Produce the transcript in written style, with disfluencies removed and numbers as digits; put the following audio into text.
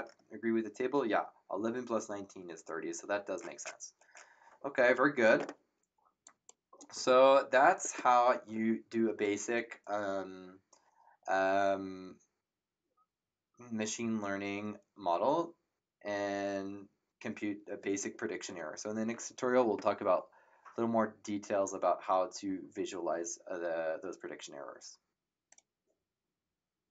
agree with the table? Yeah, 11 plus 19 is 30, so that does make sense. Okay, very good. So that's how you do a basic machine learning model and compute a basic prediction error. So in the next tutorial, we'll talk about a little more details about how to visualize those prediction errors.